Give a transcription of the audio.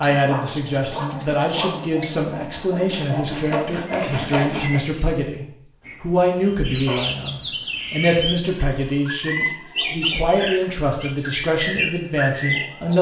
I added the suggestion that I should give some explanation of his character and history to Mr. Peggotty, who I knew could be relied on, and that to Mr. Peggotty should be quietly entrusted the discretion of advancing another